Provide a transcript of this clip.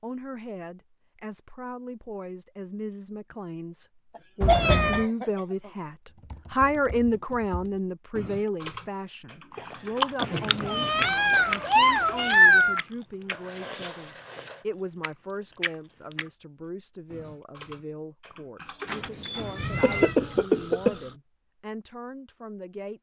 On her head, as proudly poised as Mrs. McLane's, was a blue velvet hat, higher in the crown than the prevailing fashion, rolled up on one side and trimmed only with a drooping gray feather. It was my first glimpse of Mr. Bruce Deville of Deville Court. Mrs. Clark that I was to see Marvin, and turned from the gate